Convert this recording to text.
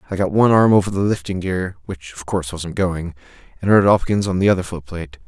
I got one arm over the lifting gear, which of course wasn't going, and rode Opkins on the other footplate.